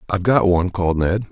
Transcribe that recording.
I've got one called Ned.